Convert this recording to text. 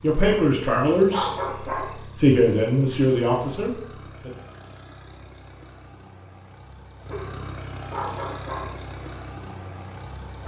"Your papers, travelers." "See here then, monsieur the officer."